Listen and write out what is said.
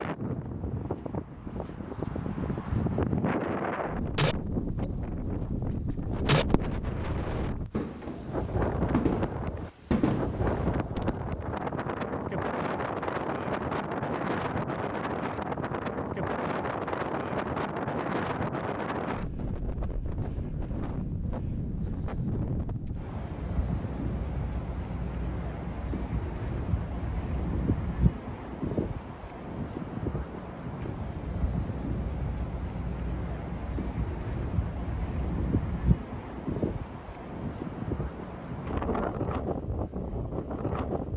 (no speech)